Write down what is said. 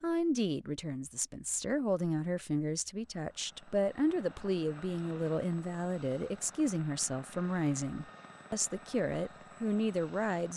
"Ah, indeed," returns the spinster, holding out her fingers to be touched, but under the plea of being a little invalided, excusing herself from rising. Thus the curate, who neither rides